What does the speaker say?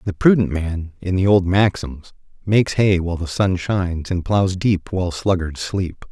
The prudent man, in the old maxims, makes hay while the sun shines and plows deep while sluggards sleep.